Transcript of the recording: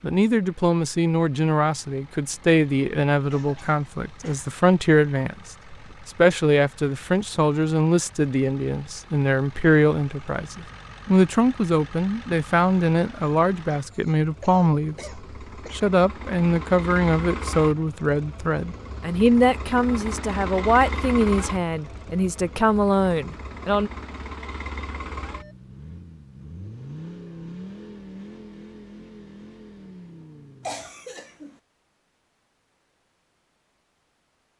But neither diplomacy nor generosity could stay the inevitable conflict as the frontier advanced, especially after the French soldiers enlisted the Indians in their imperial enterprises. When the trunk was open, they found in it a large basket made of palm leaves, shut up and the covering of it sewed with red thread. And him that comes is to have a white thing in his hand, and he's to come alone. And on